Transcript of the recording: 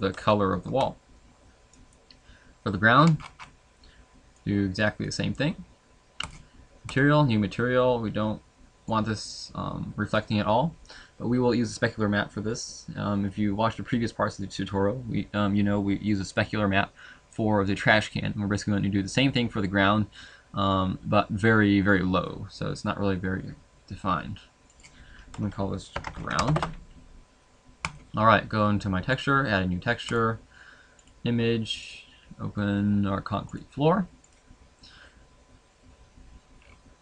the color of the wall. For the ground, do exactly the same thing. Material, new material, we don't want this reflecting at all, but we will use a specular map for this. If you watched the previous parts of the tutorial, you know we use a specular map for the trash can. We're basically going to do the same thing for the ground, but very, very low, so it's not really very defined. I'm going to call this ground. Alright, go into my texture, add a new texture, image, open our concrete floor.